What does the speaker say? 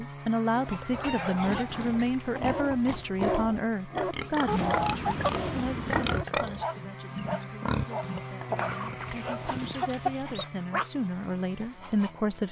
and allow the secret of the murder to remain forever a mystery upon earth. God knows the truth, and has doubtless punished the wretched sinner who was guilty of that crime, as he punishes every other sinner sooner or later in the course of